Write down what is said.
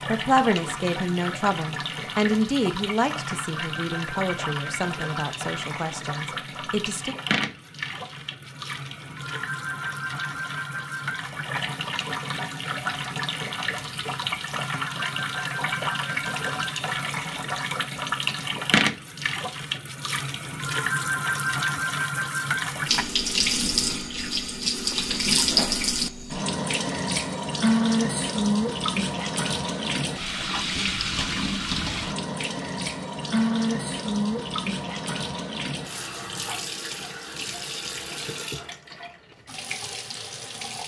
Her cleverness gave him no trouble, and indeed he liked to see her reading poetry or something about social questions. It distinctly...